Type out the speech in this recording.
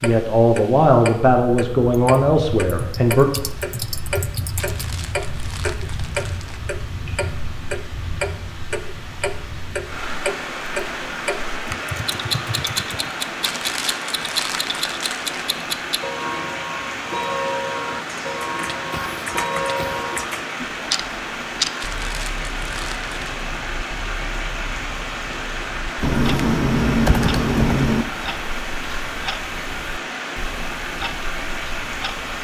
Yet all the while the battle was going on elsewhere, and